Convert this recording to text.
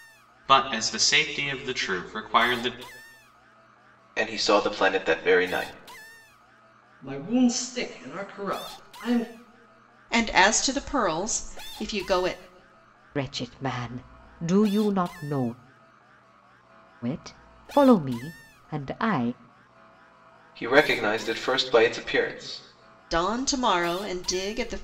But as the safety of the troop required the... And he saw the planet that very night. My wounds stick and are corrupt. And as to the pearls, if you go it... Wretched man, do you not know it? Follow me, and I... He recognized it first by its appearance. Dawn tomorrow and dig at the